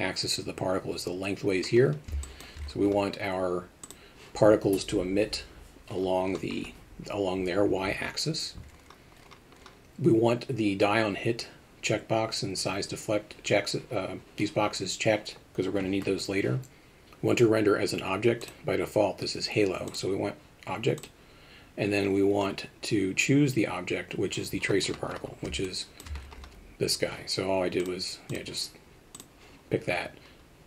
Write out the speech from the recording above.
axis of the particle is the lengthways here. So we want our particles to emit along their y-axis. We want the die on hit checkbox and size deflect checks, these boxes checked because we're going to need those later. We want to render as an object. By default, this is halo, so we want object. And then we want to choose the object, which is the tracer particle, which is this guy. So all I did was just pick that.